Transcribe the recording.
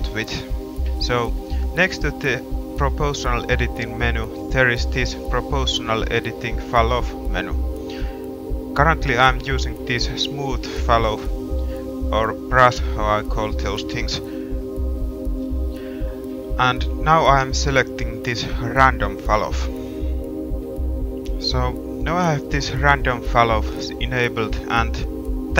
with. So next to the proportional editing menu, there is this proportional editing fall-off menu. Currently I'm using this smooth fall-off or brush, how I call those things. And now I am selecting this random fall-off. So now I have this random fall-off enabled, and